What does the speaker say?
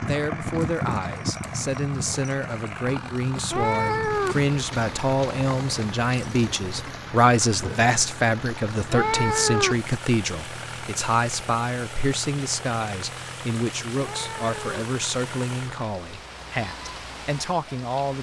There before their eyes, set in the center of a great green sward, fringed by tall elms and giant beeches, rises the vast fabric of the 13th century cathedral, its high spire piercing the skies, in which rooks are forever circling and calling, hat, and talking all the